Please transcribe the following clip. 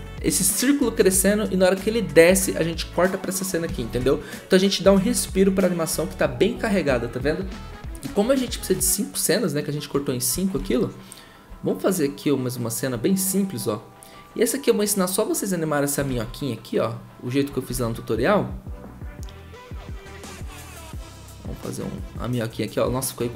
esse círculo crescendo, e na hora que ele desce, a gente corta pra essa cena aqui, entendeu? Então a gente dá um respiro pra animação que tá bem carregada, tá vendo? E como a gente precisa de 5 cenas, né, que a gente cortou em 5 aquilo, vamos fazer aqui uma cena bem simples, ó. E essa aqui eu vou ensinar só vocês animarem essa minhoquinha aqui, ó, o jeito que eu fiz lá no tutorial. Vamos fazer a minhoquinha aqui, ó. Nossa, ficou